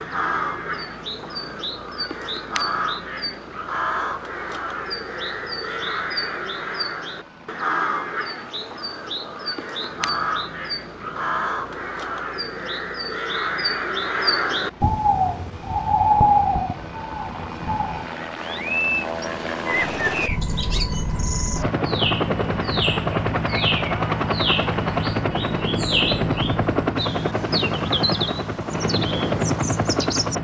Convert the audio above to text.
(no speech)